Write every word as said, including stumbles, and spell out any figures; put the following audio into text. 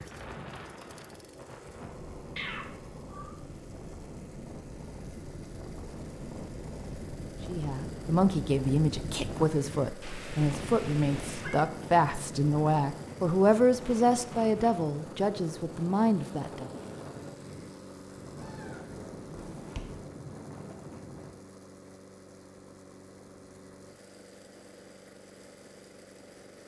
The monkey gave the image a kick with his foot, and his foot remained stuck fast in the wax. For whoever is possessed by a devil judges with the mind of that devil.